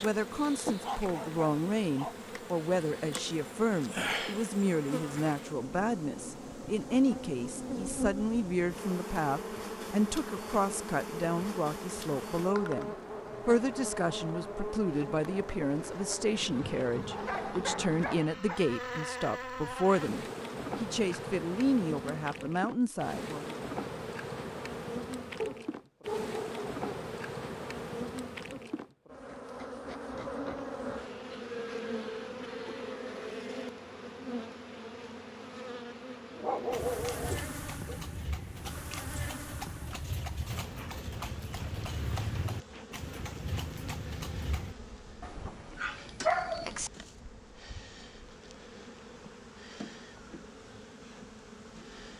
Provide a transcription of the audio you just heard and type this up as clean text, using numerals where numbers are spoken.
Whether Constance pulled the wrong rein, or whether, as she affirmed, it was merely his natural badness, in any case, he suddenly veered from the path and took a cross-cut down the rocky slope below them. Further discussion was precluded by the appearance of a station carriage, which turned in at the gate and stopped before them. He chased Fidolini over half the mountainside.